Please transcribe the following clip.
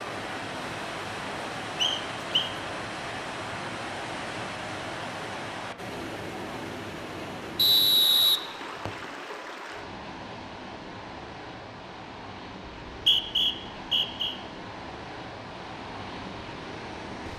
(no speech)